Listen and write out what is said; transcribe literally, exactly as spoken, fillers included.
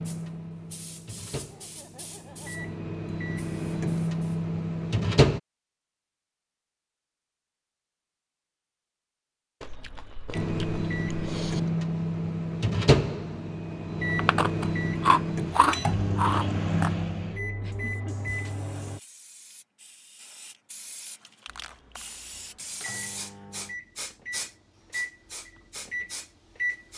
(no speech)